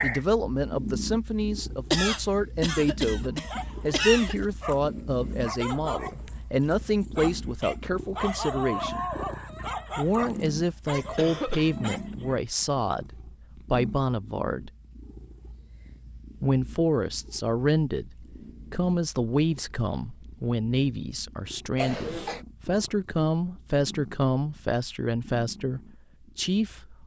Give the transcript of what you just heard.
The development of the symphonies of Mozart and Beethoven has been here thought of as a model, and nothing placed without careful consideration. "Worn as if thy cold pavement were a sod," by Bonnivard. When forests are rended, come as the waves come when navies are stranded. Faster come, faster and faster, Chief,